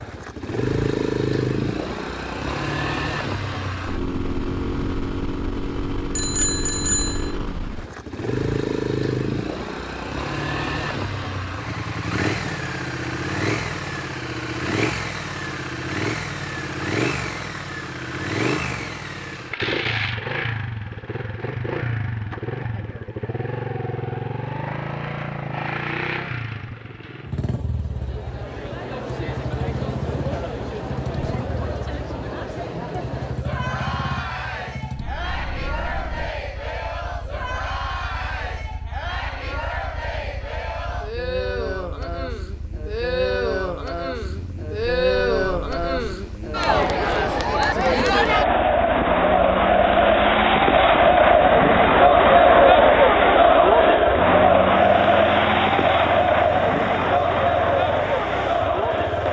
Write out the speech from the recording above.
(no speech)